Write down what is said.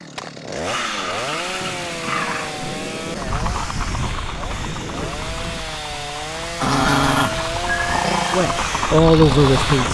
Ouais. Oh, those are the things.